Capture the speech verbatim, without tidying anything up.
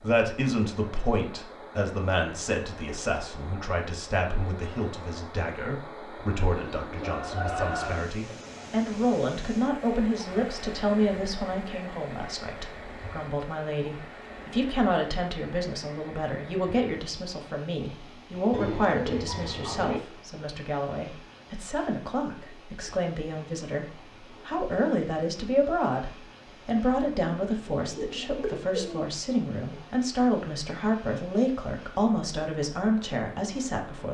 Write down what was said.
That isn't the point, as the man said to the assassin who tried to stab him with the hilt of his dagger, retorted Doctor Johnson with some asperity. And Roland could not open his lips to tell me of this when I came home last night, grumbled my lady. If you cannot attend to your business a little better, you will get your dismissal from me. You won't require to dismiss yourself, said Mister Galloway. At seven o'clock, exclaimed the young visitor. How early that is to be abroad! And brought it down with a force that shook the first-floor sitting-room and startled Mister Harper, the lay clerk, almost out of his armchair as he sat before